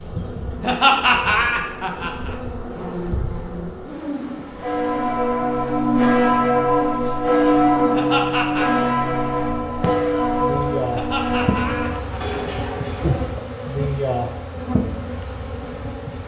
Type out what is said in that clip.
(no speech)